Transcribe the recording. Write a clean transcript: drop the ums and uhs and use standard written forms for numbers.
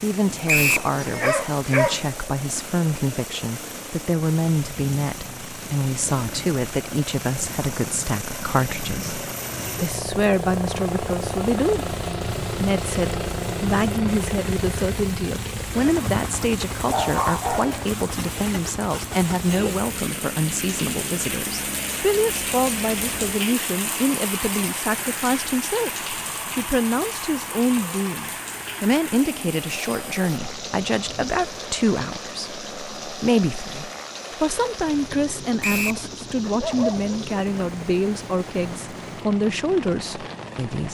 Even Terry's ardor was held in check by his firm conviction that there were men to be met, and we saw to it that each of us had a good stack of cartridges. I swear by Mr. Wickles, so they do, Ned said, wagging his head with the certainty of women of that stage of culture are quite able to defend themselves and have no welcome for unseasonable visitors. Phileas Fogg, by this resolution, inevitably sacrificed himself. He pronounced his own doom. The man indicated a short journey. I judged about 2 hours. Maybe 3. For some time, Chris and Amos stood watching the men carrying out bales or kegs on their shoulders.